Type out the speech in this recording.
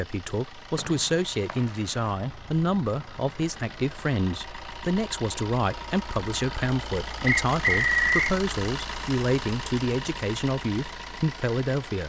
he took was to associate in the desire a number of his active friends. The next was to write and publish a pamphlet entitled Proposals Relating to the Education of Youth in Philadelphia.